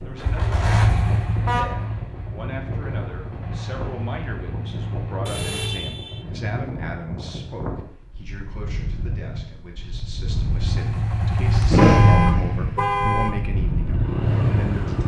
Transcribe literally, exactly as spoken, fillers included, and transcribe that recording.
There was another day, one after another, several minor witnesses were brought up and examined. As Adam Adams spoke, he drew closer to the desk at which his assistant was sitting. Casey said, "I'll come over, and we'll make an evening of it." And then the